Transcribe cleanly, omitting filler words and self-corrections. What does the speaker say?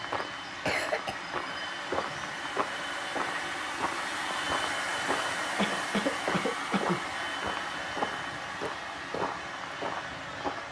(no speech)